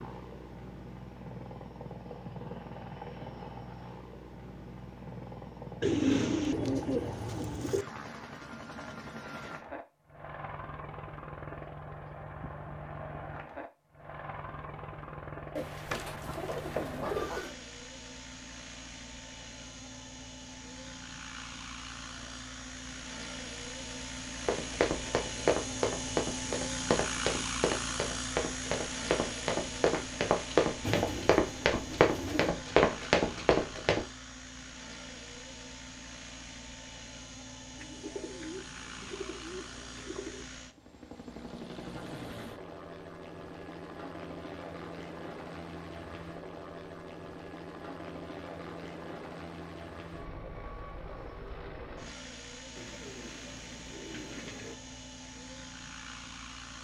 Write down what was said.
(no speech)